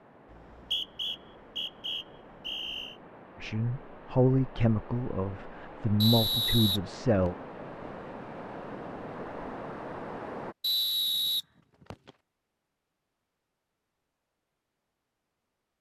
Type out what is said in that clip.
Holy chemical of the multitudes of cells.